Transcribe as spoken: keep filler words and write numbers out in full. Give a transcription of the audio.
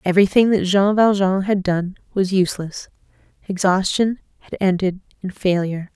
Everything that Jean Valjean had done was useless. Exhaustion had ended in failure.